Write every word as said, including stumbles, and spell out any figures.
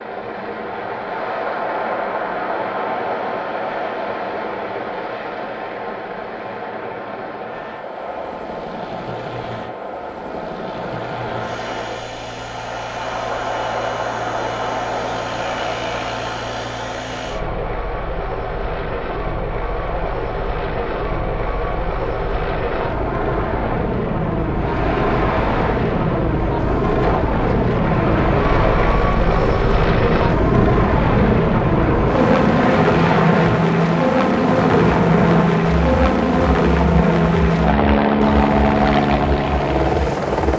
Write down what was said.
(no speech)